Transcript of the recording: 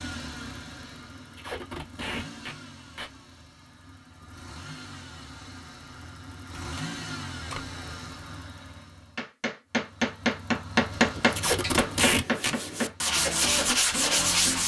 (no speech)